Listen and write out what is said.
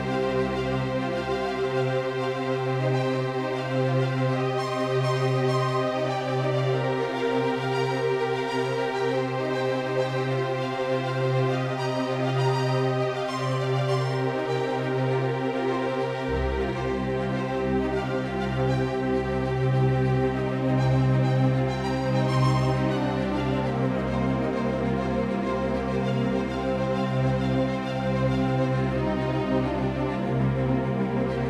(no speech)